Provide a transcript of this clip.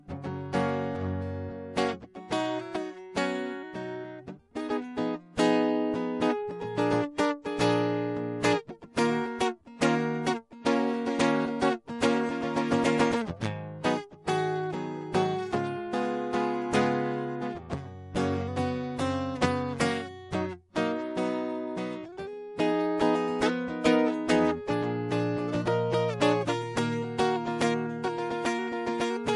(no speech)